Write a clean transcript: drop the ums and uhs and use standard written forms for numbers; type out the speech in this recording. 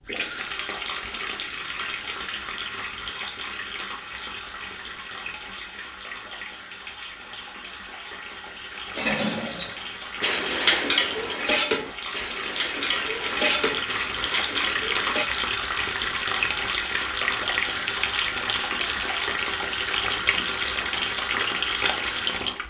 (no speech)